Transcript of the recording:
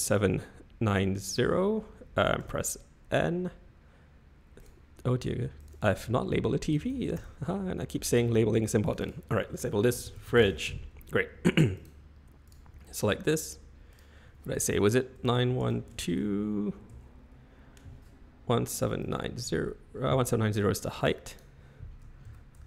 790, press N. Oh dear, I've not labeled a TV, and I keep saying labeling is important. All right, let's label this fridge. Great. Select this. What did I say? Was it 912.1790? 1790 is the height.